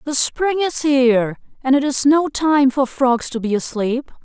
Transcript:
The spring is here, and it is no time for frogs to be asleep.